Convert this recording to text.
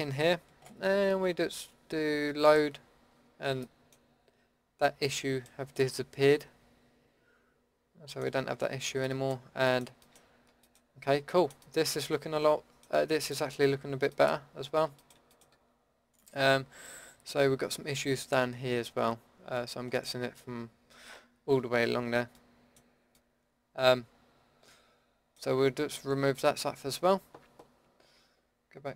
in here, and we just do load, and that issue have disappeared, so we don't have that issue anymore. And okay, cool, this is looking a lot this is actually looking a bit better as well. So we've got some issues down here as well, so I'm guessing it from all the way along there. So we'll just remove that stuff as well. Go back